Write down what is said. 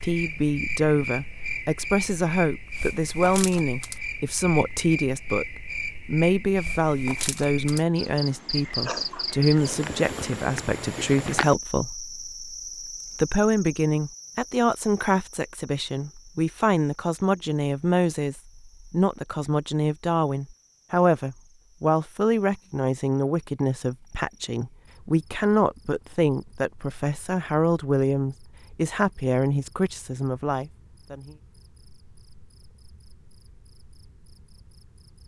P.B. Dover expresses a hope that this well-meaning, if somewhat tedious book may be of value to those many earnest people to whom the subjective aspect of truth is helpful. The poem beginning, "At the Arts and Crafts exhibition, we find the cosmogony of Moses, not the cosmogony of Darwin." However, while fully recognising the wickedness of patching, we cannot but think that Professor Harold Williams is happier in his criticism of life than he